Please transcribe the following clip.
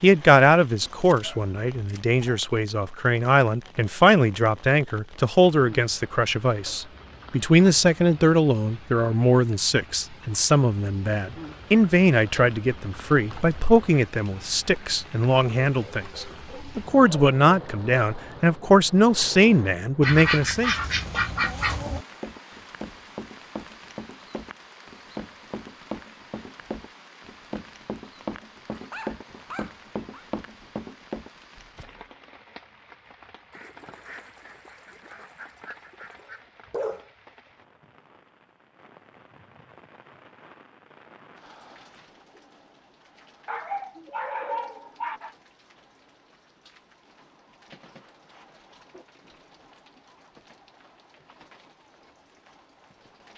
He had got out of his course one night in the dangerous ways off Crane Island and finally dropped anchor to hold her against the crush of ice. Between the second and third alone, there are more than 6, and some of them bad. In vain I tried to get them free by poking at them with sticks and long-handled things. The cords would not come down, and of course no sane man would make an sink.